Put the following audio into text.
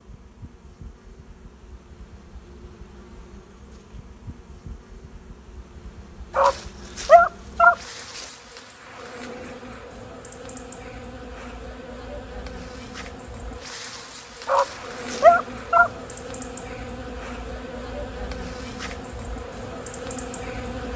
(no speech)